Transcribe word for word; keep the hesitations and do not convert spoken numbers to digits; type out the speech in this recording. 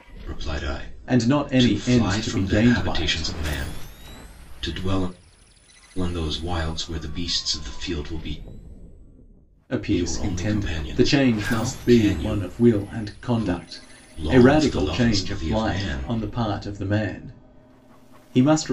replied I. And not any to end fly to from be the habitations of man, to dwell in those wilds where the beasts of the field will be appears intended. The change How must be one of will and conduct, a radical change of life on the part of the man. He must